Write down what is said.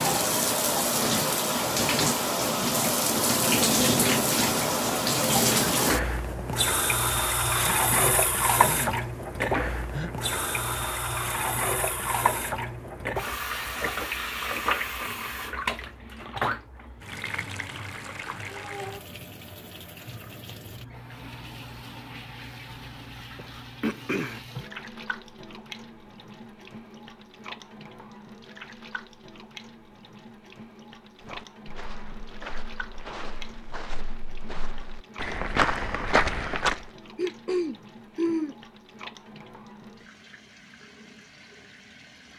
(no speech)